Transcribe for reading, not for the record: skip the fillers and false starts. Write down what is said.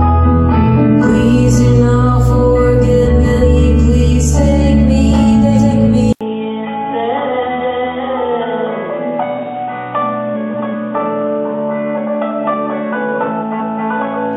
(no speech)